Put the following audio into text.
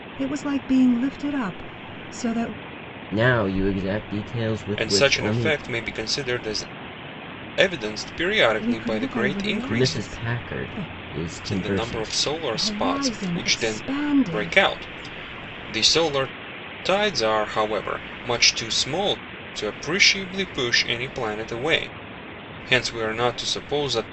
It was like being lifted up, so that... Now you exact details with and such an effect may be considered as evidenced periodically by the great increases in the number of solar spots which then break out. The solar tides are, however, much too small to appreciably push any planet away. Hence we are not to suppose that